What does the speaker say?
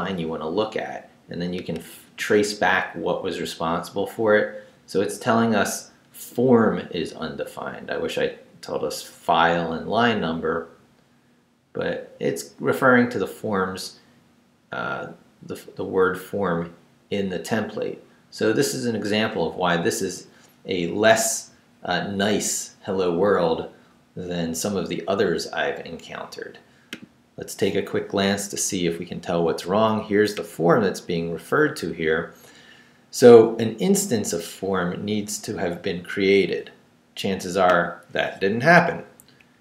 you want to look at, and then you can trace back what was responsible for it. So it's telling us form is undefined. I wish I told us file and line number, but it's referring to the forms, the word form in the template. So this is an example of why this is a less nice hello world than some of the others I've encountered. Let's take a quick glance to see if we can tell what's wrong. Here's the form that's being referred to here. So an instance of form needs to have been created. Chances are that didn't happen.